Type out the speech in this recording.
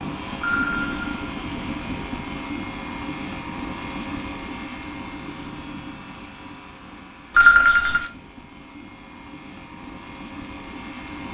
(no speech)